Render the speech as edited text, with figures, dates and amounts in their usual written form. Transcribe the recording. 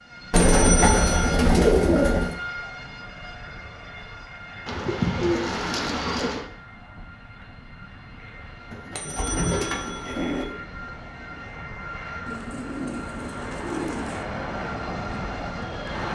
(no speech)